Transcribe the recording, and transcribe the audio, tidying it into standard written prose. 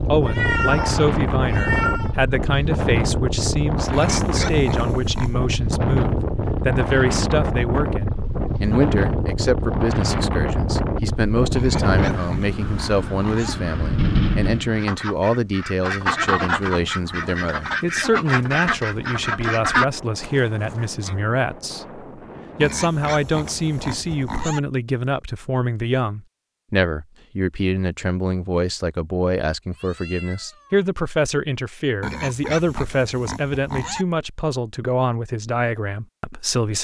Owen, like Sophie Viner, had the kind of face which seems less the stage on which emotions move than the very stuff they work in. In winter, except for business excursions, he spent most of his time at home making himself one with his family and entering into all the details of his children's relations with their mother. It's certainly natural that you should be less restless here than at Mrs. Murette's. Yet somehow I don't seem to see you permanently given up to forming the young. Never, he repeated in a trembling voice like a boy asking for forgiveness. Here the professor interfered, as the other professor was evidently too much puzzled to go on with his diagram. Sylvie